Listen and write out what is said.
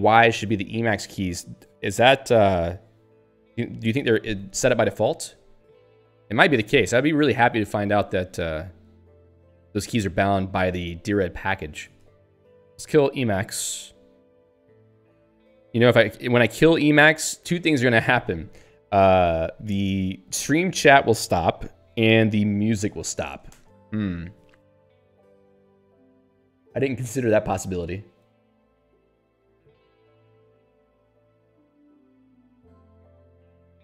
Y should be the Emacs keys. Is that, do you think they're set up by default? It might be the case. I'd be really happy to find out that those keys are bound by the DRED package. Let's kill Emacs. You know, when I kill Emacs, two things are going to happen. The stream chat will stop and the music will stop. I didn't consider that possibility.